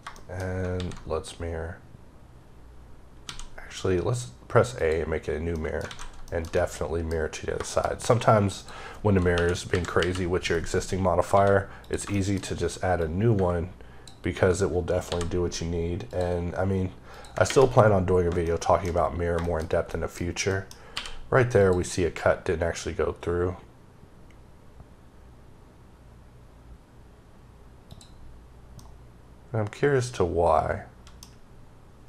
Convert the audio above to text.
And let's mirror. Actually, let's press A and make it a new mirror, and definitely mirror to the other side. Sometimes when the mirror is being crazy with your existing modifier, it's easy to just add a new one because it will definitely do what you need. And I mean, I still plan on doing a video talking about mirror more in depth in the future. Right there, we see a cut didn't actually go through. And I'm curious to why.